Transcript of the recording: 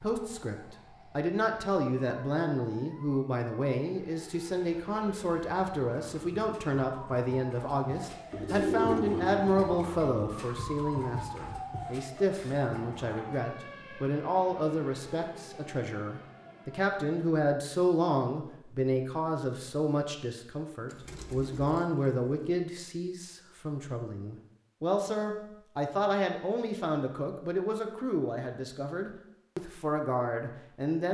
Postscript. I did not tell you that Blandly, who, by the way, is to send a consort after us if we don't turn up by the end of August, had found an admirable fellow for sailing master. A stiff man, which I regret, but in all other respects a treasurer. The captain, who had so long been a cause of so much discomfort, was gone where the wicked cease from troubling. Well, sir, I thought I had only found a cook, but it was a crew I had discovered for a guard, and then